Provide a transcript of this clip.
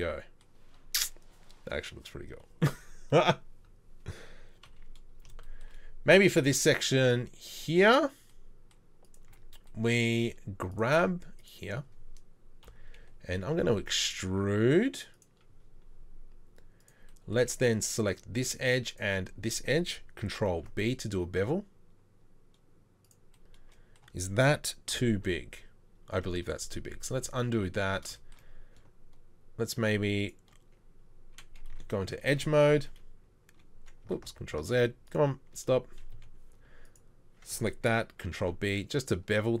Guy. Actually looks pretty cool. Maybe for this section here, we grab here, and I'm going to extrude. Let's then select this edge and this edge, Control B to do a bevel. Is that too big? I believe that's too big. So let's undo that. Let's maybe go into edge mode. Oops, Control Z. Come on, stop. Select that, Control B, just to bevel